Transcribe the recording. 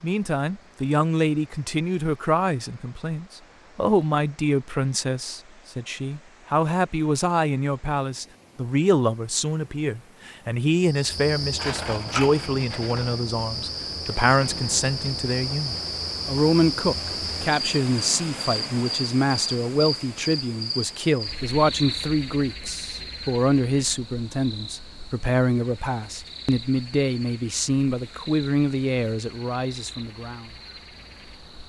Meantime, the young lady continued her cries and complaints. "Oh, my dear princess," said she, "how happy was I in your palace!" The real lover soon appeared, and he and his fair mistress fell joyfully into one another's arms, the parents consenting to their union. A Roman cook, captured in a sea fight in which his master, a wealthy tribune, was killed, was watching 3 Greeks, who were under his superintendence, preparing a repast, and at midday may be seen by the quivering of the air as it rises from the ground.